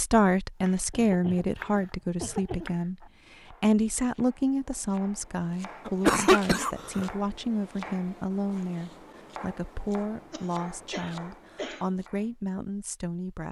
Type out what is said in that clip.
start, and the scare made it hard to go to sleep again. Andy sat looking at the solemn sky, full of stars that seemed watching over him alone there, like a poor, lost child, on the great mountain's stony breast.